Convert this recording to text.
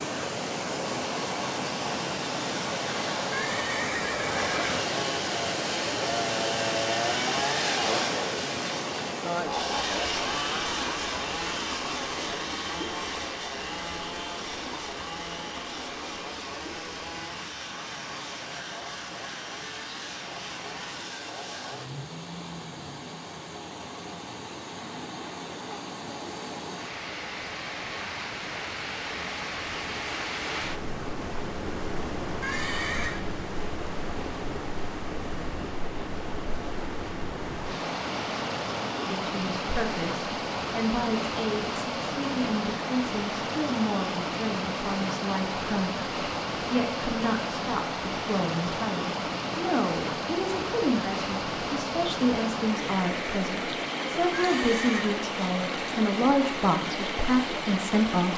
And by its aid succeeding in decreasing still more the drain upon his life current, yet could not stop the flow entirely. No, it is a good investment, especially as things are at present. Several busy weeks followed, and a large box was packed and sent off